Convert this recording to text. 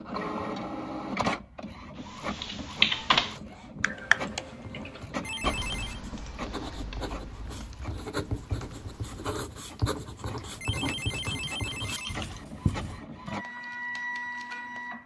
(no speech)